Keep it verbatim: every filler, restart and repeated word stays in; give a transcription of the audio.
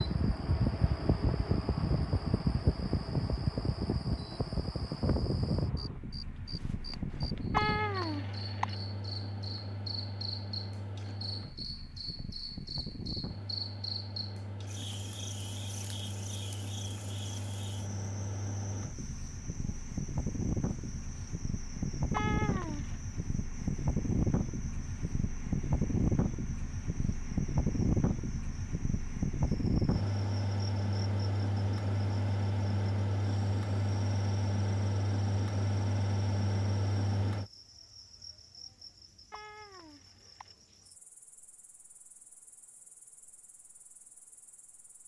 (no speech)